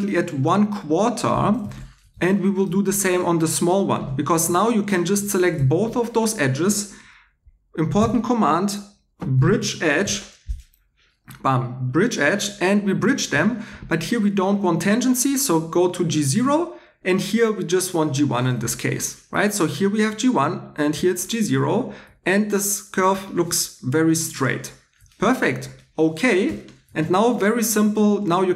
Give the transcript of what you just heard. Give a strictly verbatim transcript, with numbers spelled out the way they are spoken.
at one quarter, and we will do the same on the small one, because now you can just select both of those edges. Important command, bridge edge, bam, bridge edge, and we bridge them, but here we don't want tangency, so go to G zero, and here we just want G one in this case, right? So here we have G one, and here it's G zero, and this curve looks very straight. Perfect, okay, and now very simple, now you